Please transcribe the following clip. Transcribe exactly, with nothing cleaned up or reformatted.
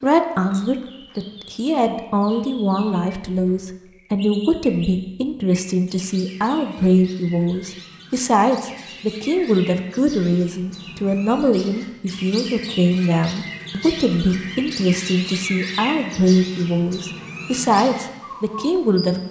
Red answered that he had only one life to lose, and it would be interesting to see how brave he was. Besides, the king would have good reason to annul him if he overcame them. It would be interesting to see how brave he was. Besides, the king would have